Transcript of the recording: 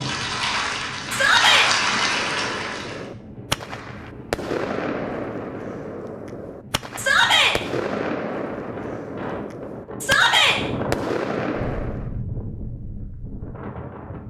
(no speech)